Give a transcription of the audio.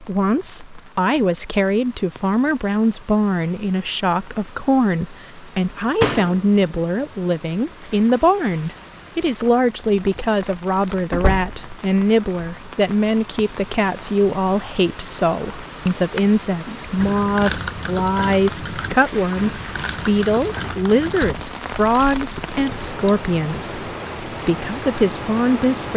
Once I was carried to Farmer Brown's barn in a shock of corn, and I found Nibbler living in the barn. It is largely because of Robber the Rat and Nibbler that men keep the cats you all hate so. Of insects, moths, flies, cutworms, beetles, lizards, frogs, and scorpions. Because of his fondness for